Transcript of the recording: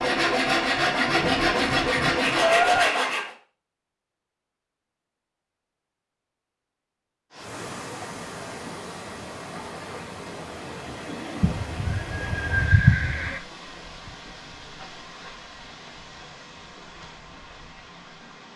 (no speech)